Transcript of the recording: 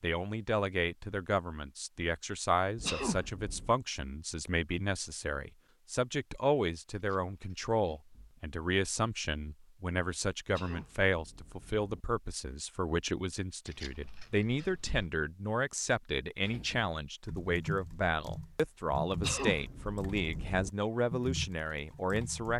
They only delegate to their governments the exercise of such of its functions as may be necessary, subject always to their own control, and to reassumption whenever such government fails to fulfill the purposes for which it was instituted. They neither tendered nor accepted any challenge to the wager of battle. Withdrawal of a state from a league has no revolutionary or insurrectionary